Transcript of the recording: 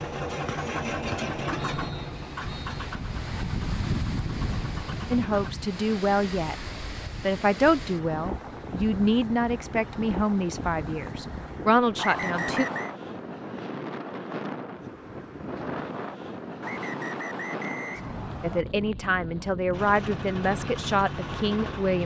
In hopes to do well yet. But if I don't do well, you need not expect me home these 5 years. Ronald shot down 2. At any time until they arrived within musket shot of King William.